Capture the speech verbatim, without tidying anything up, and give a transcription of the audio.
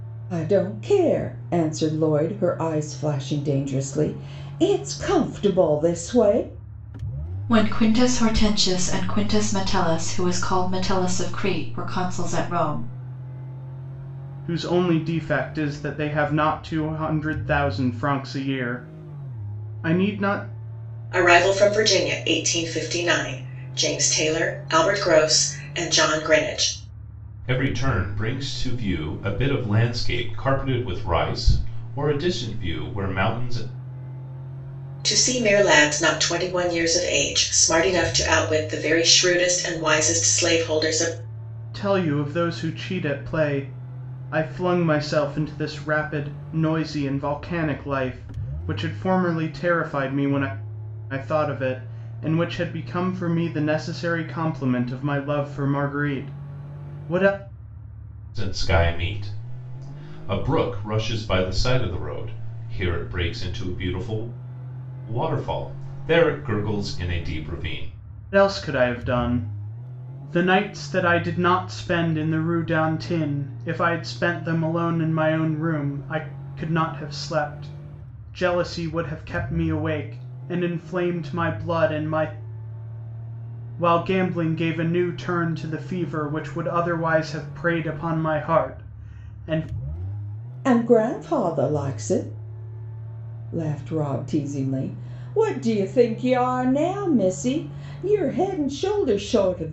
"I don't care," answered Lloyd, her eyes flashing dangerously. "It's comfortable this way." When Quintus Hortensius and Quintus Metellus, who was called Metellus of Crete, were consuls at Rome, whose only defect is that they have not two hundred thousand francs a year, I need not... Arrival from Virginia, eighteen fifty-nine. James Taylor, Albert Gross, and John Greenwich. Every turn brings to view a bit of landscape carpeted with rice, or a distant view where mountains... To see mere lads not twenty-one years of age, smart enough to outwit the very shrewdest and wisest slaveholders of... Tell you of those who cheat at play. I flung myself into this rapid, noisy, and volcanic life, which had formerly terrified me when I, I thought of it, and which had become for me the necessary complement of my love for Marguerite. What else? And sky meet. A brook rushes by the side of the road. Here it breaks into a beautiful waterfall. There it gurgles in a deep ravine. What else could I have done? The nights that I did not spend in the Rue d'Antin, if I had spent them alone in my own room, I could not have slept. Jealousy would have kept me awake, and inflamed my blood and my... while gambling gave a new turn to the fever which would otherwise have preyed upon my heart, and... And grandfather likes it, laughed Rob teasingly. What do you think you are now, missy? You're head and shoulders short of